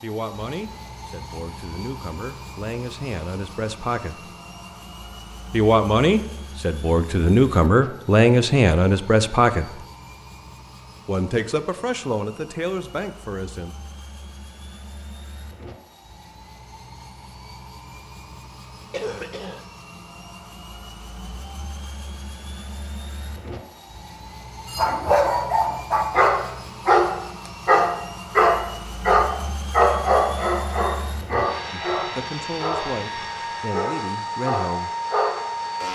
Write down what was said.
"Do you want money?" said Borg to the newcomer, laying his hand on his breast pocket. "Do you want money?" said Borg to the newcomer, laying his hand on his breast pocket. "One takes up a fresh loan at the Taylor's Bank, for instance." The controller's wife and Lady Renhild.